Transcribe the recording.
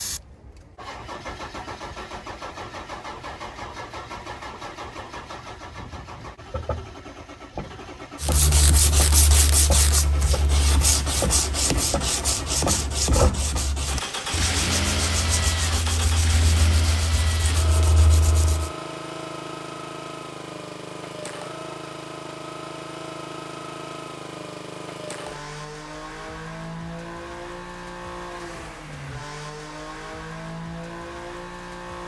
(no speech)